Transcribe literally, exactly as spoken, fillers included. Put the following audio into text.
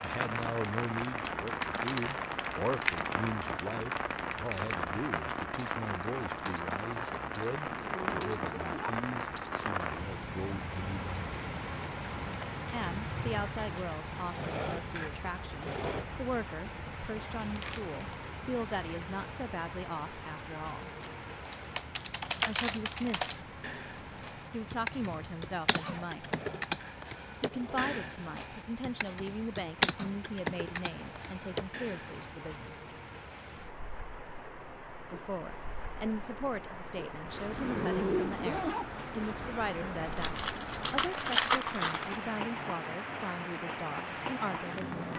I had now no need to look for food or for means of life. All I had to do was to teach my boys to be wise and good, to live at ease, and see my wealth grow day by day. And the outside world offering so few attractions, the worker, perched on his stool, feels that he is not so badly off after all. I shall be dismissed. He was talking more to himself than to Mike. He confided to Mike his intention of leaving the bank as soon as he had made a name and taken seriously to the business. Before, and in support of the statement, showed him a cutting from the Era, in which the writer said that other acceptable terms were the Bounding Suarez, Steinweaver's dogs, and Arthur Whitman.